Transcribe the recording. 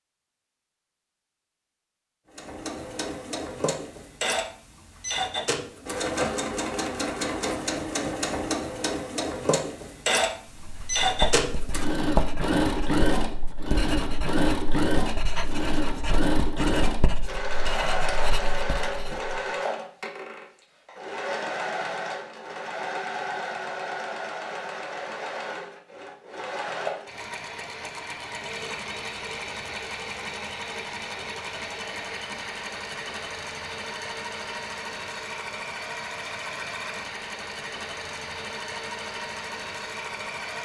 (no speech)